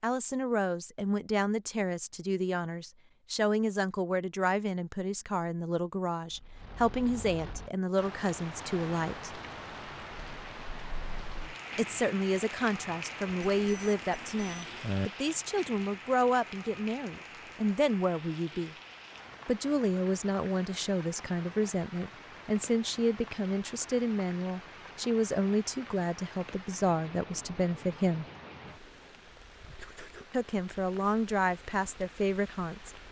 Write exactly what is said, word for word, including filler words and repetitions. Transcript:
Allison arose and went down the terrace to do the honors, showing his uncle where to drive in and put his car in the little garage, helping his aunt and the little cousins to alight. It certainly is a contrast from the way you've lived up to now. Right. But these children will grow up and get married, and then where will you be? But Julia was not one to show this kind of resentment, and since she had become interested in Manuel, she was only too glad to help the bazaar that was to benefit him. Took him for a long drive past their favorite haunts,